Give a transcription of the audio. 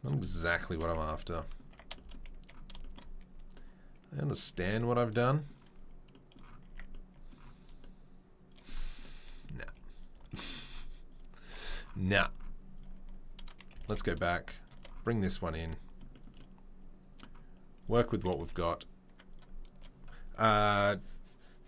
Not exactly what I'm after. I understand what I've done. Nah. Let's go back. Bring this one in. Work with what we've got.